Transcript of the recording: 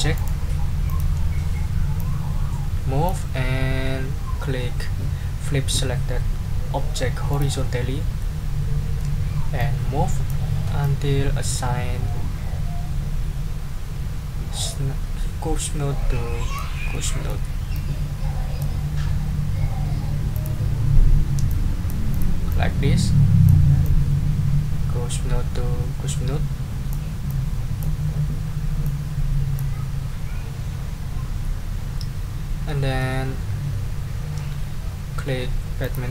check, move and click flip selected object horizontally and move until assign course node to course node. Like this, course node to course node. And then click Batman